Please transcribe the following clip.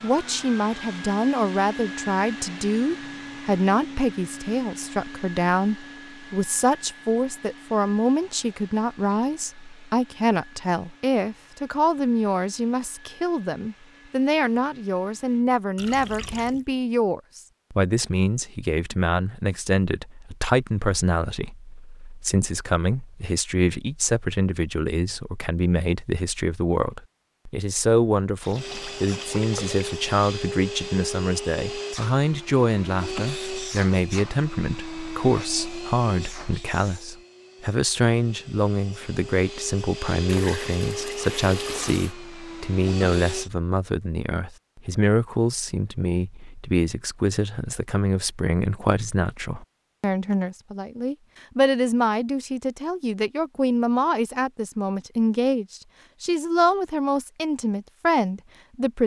What she might have done, or rather tried to do, had not Peggy's tail struck her down with such force that for a moment she could not rise, I cannot tell. If, to call them yours, you must kill them, then they are not yours and never, never can be yours. By this means he gave to man an extended, a tightened personality. Since his coming, the history of each separate individual is, or can be made, the history of the world. It is so wonderful that it seems as if a child could reach it in a summer's day. Behind joy and laughter, there may be a temperament, coarse, hard, and callous. Have a strange longing for the great, simple, primeval things, such as the sea, to me no less of a mother than the earth. His miracles seem to me to be as exquisite as the coming of spring and quite as natural. Returned her nurse politely, but it is my duty to tell you that your queen mamma is at this moment engaged. She is alone with her most intimate friend, the